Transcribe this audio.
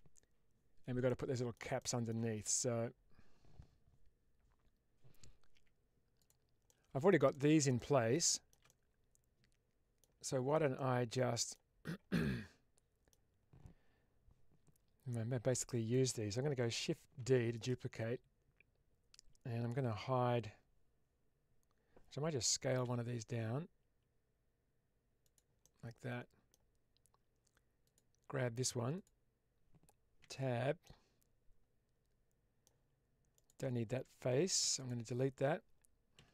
And we've got to put those little caps underneath. So I've already got these in place. So why don't I just basically use these. I'm going to go Shift D to duplicate. And I'm going to hide. So I might just scale one of these down. Like that. Grab this one. Tab. Don't need that face. I'm going to delete that.